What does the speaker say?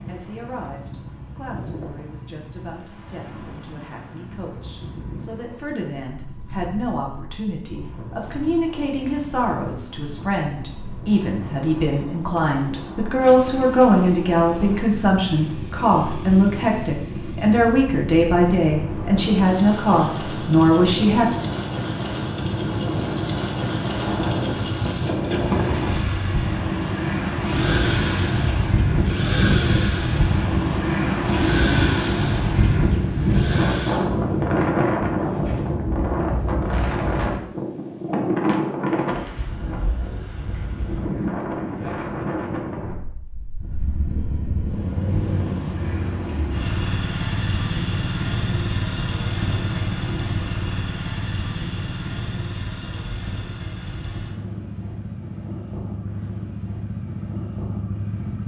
As he arrived, Glastonbury was just about to step into a hackney coach, so that Ferdinand had no opportunity of communicating his sorrows to his friend, even had he been inclined. But girls who are going into galloping consumption cough and look hectic, and are weaker day by day, and she had no cough, nor was she hectic.